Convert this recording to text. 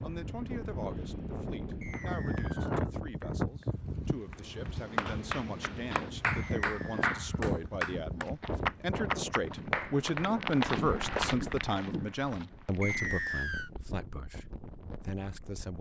On the 20th of August, the fleet, now reduced to 3 vessels, 2 of the ships having done so much damage that they were at once destroyed by the admiral, entered the strait, which had not been traversed since the time of Magellan. Subway to Brooklyn, Flatbush, then ask the subway